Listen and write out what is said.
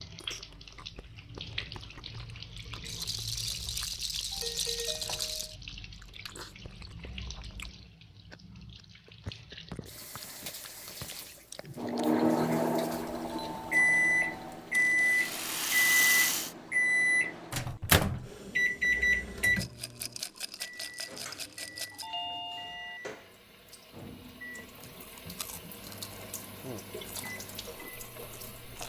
(no speech)